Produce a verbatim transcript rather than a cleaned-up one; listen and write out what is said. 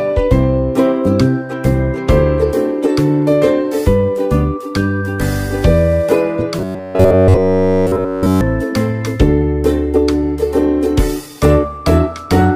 (no speech)